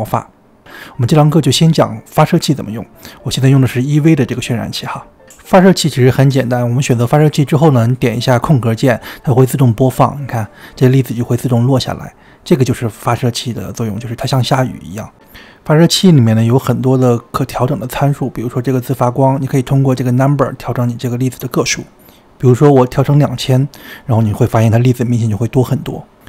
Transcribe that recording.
法。我们这堂课就先讲发射器怎么用。我现在用的是 EV 的这个渲染器哈。发射器其实很简单，我们选择发射器之后呢，你点一下空格键，它会自动播放。你看这粒子就会自动落下来，这个就是发射器的作用，就是它像下雨一样。发射器里面呢有很多的可调整的参数，比如说这个自发光，你可以通过这个 number 调整你这个粒子的个数。比如说我调成2000，然后你会发现它粒子明显就会多很多。